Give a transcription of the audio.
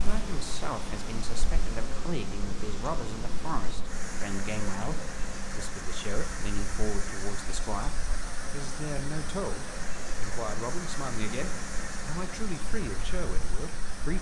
Clark himself has been suspected of colluding with these robbers in the forest. Friend Gainwell, whispered the sheriff, leaning forward towards the squire. Is there no toll? Inquired Robin, smiling again. Am I truly free of Sherwood, Will? Free